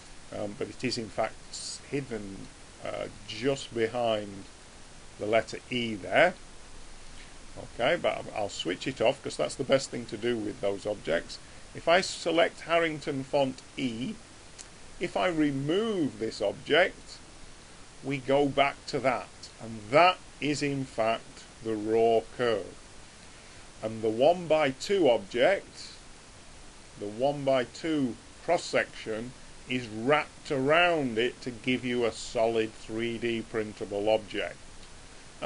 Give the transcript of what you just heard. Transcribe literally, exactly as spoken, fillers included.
um, but it is in fact hidden uh, just behind the letter E there. Okay, but I'll switch it off because that's the best thing to do with those objects. If I select Harrington font E, if I remove this object, we go back to that, and that is in fact the raw curve. And the one by two object, the one by two cross section, is wrapped around it to give you a solid three D printable object.